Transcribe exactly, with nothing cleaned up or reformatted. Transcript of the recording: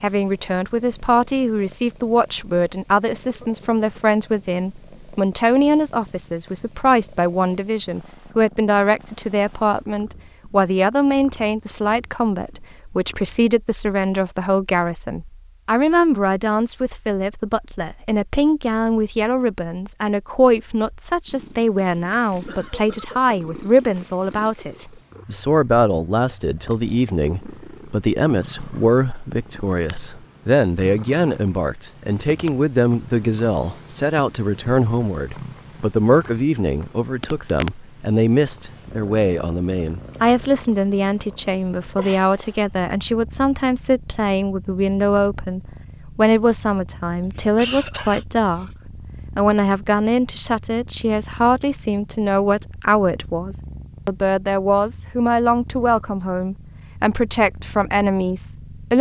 Having returned with his party, who received the watchword and other assistance from their friends within, Montoni and his officers were surprised by one division, who had been directed to their apartment, while the other maintained the slight combat which preceded the surrender of the whole garrison. I remember I danced with Philip the butler, in a pink gown with yellow ribbons, and a coif not such as they wear now, but plaited high, with ribbons all about it. The sore battle lasted till the evening, but the Emmets were victorious. Then they again embarked, and taking with them the Gazelle, set out to return homeward. But the murk of evening overtook them, and they missed their way on the main. I have listened in the antechamber for the hour together, and she would sometimes sit playing with the window open, when it was summer-time, till it was quite dark, and when I have gone in to shut it, she has hardly seemed to know what hour it was. A bird there was, whom I longed to welcome home, and protect from enemies.